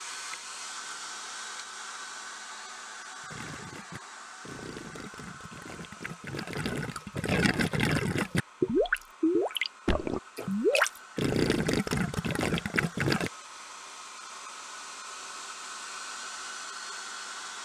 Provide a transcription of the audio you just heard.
(no speech)